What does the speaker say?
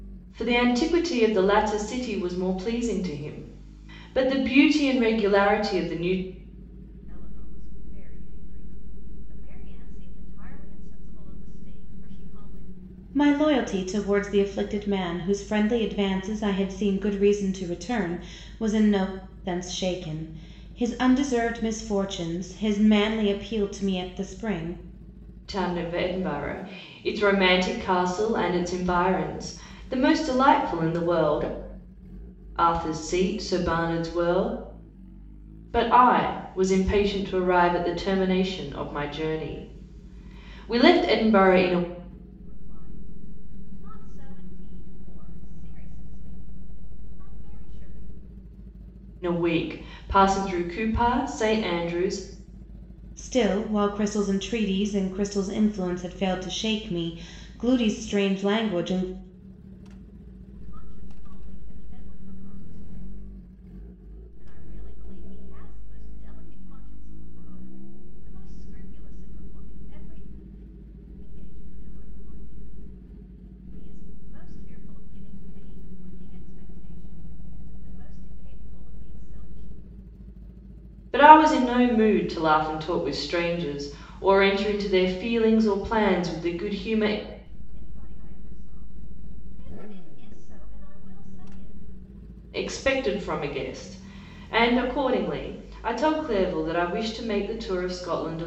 for the antiquity of the latter city was more pleasing to him. But the beauty and regularity of the new My loyalty towards the afflicted man, whose friendly advances I had seen good reason to return, was in no sense shaken. His undeserved misfortunes, his manly appeal to me at the spring, town of Edinburgh, its romantic castle and its environs, the most delightful in the world, Arthur's Seat, Sir Barnard's Well. But I was impatient to arrive at the termination of my journey. We left Edinburgh in a week, passing through Cupar, St. Andrews. Still, while Cristel's entreaties and Cristel's influence had failed to shake me, Gloody's strange language and But I was in no mood to laugh and talk with strangers, or enter into their feelings or plans with the good humour. Expected from a guest, and accordingly, I told Clerval that I wished to make the tour of Scotland